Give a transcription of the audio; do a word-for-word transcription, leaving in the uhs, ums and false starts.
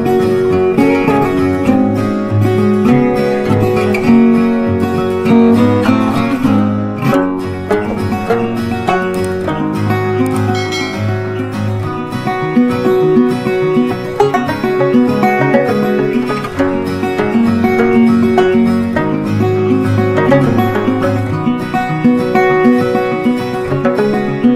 (no speech)